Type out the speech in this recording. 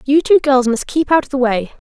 You two girls must keep out of the way.